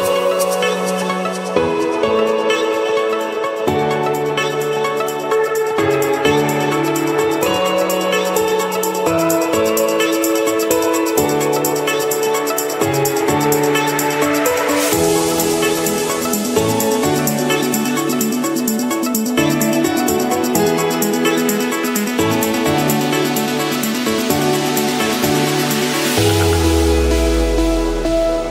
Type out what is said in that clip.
(no speech)